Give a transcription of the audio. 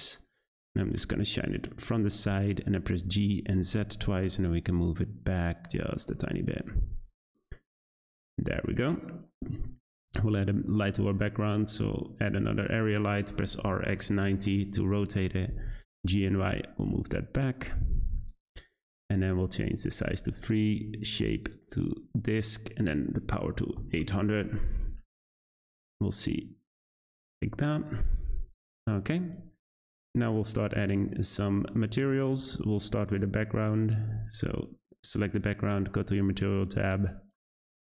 And I'm just going to shine it from the side, and I press G and Z twice, and then we can move it back just a tiny bit. There we go. We'll add a light to our background, so add another area light, press RX90 to rotate it. G and Y will move that back. And then we'll change the size to 3, shape to disk, and then the power to 800. We'll see like that. Okay. Now we'll start adding some materials. We'll start with the background. So select the background, go to your material tab,